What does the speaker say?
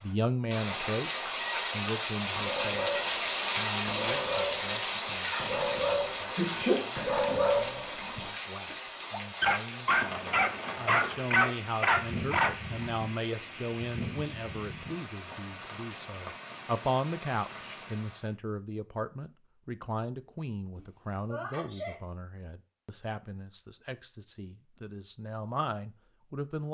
The young man approached and looked into her face. I have shown thee how to enter, and thou mayest go in whenever it pleases thee to do so. Upon the couch in the center of the apartment reclined a queen with a crown of gold upon her head. This happiness, this ecstasy that is now mine, would have been